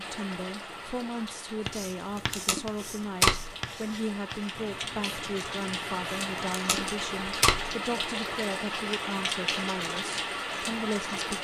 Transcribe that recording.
September, 4 months to a day after the sorrowful night when he had been brought back to his grandfather in a dying condition, the doctor declared that he would answer to Marius. Can the listeners be